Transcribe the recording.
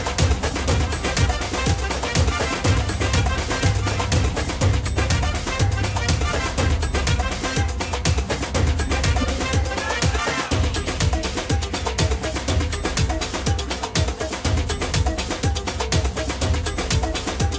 (no speech)